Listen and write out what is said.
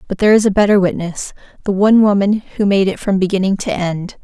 But there is a better witness, the one woman who made it from beginning to end.